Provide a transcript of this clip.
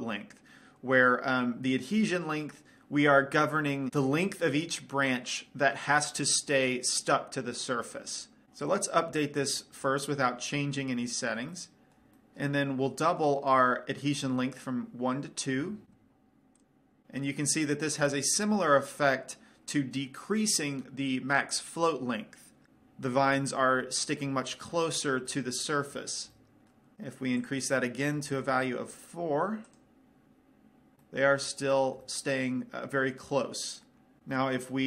length, where the adhesion length, we are governing the length of each branch that has to stay stuck to the surface. So let's update this first without changing any settings. And then we'll double our adhesion length from 1 to 2. And you can see that this has a similar effect to decreasing the max float length. The vines are sticking much closer to the surface. If we increase that again to a value of 4, they are still staying very close. Now if we